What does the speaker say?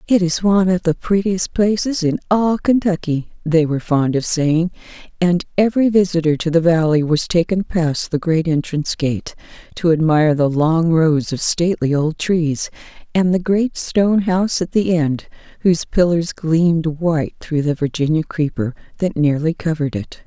"It is one of the prettiest places in all Kentucky," they were fond of saying, and every visitor to the valley was taken past the great entrance gate to admire the long rows of stately old trees and the great stone house at the end, whose pillars gleamed white through the Virginia creeper that nearly covered it.